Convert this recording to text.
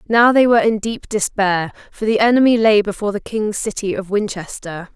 Now they were in deep despair, for the enemy lay before the king's city of Winchester.